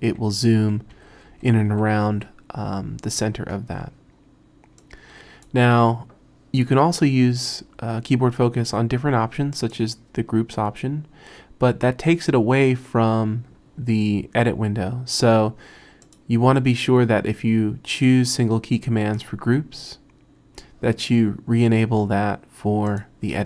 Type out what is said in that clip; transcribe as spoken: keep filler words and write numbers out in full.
it will zoom in and around um, the center of that. Now, you can also use uh, keyboard focus on different options, such as the groups option, but that takes it away from the edit window. So you want to be sure that if you choose single key commands for groups, that you re-enable that for the edit.